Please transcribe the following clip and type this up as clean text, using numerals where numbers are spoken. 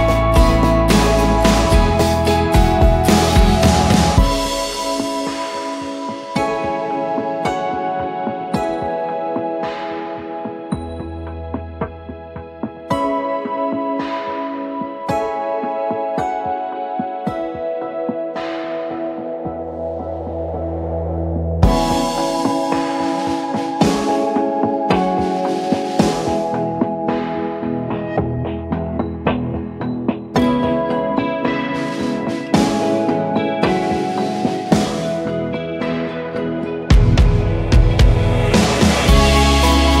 (no speech)